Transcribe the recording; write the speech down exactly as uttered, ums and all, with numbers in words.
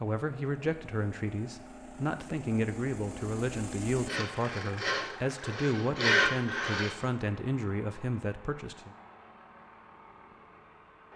However, he rejected her entreaties, not thinking it agreeable to religion to yield so far to her, as to do what would tend to the affront and injury of him that purchased him.